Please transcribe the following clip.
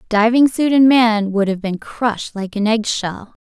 Diving suit and man would have been crushed like an eggshell.